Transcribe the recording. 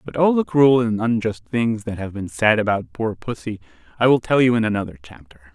But all the cruel and unjust things that have been said about poor Pussy I will tell you in another chapter.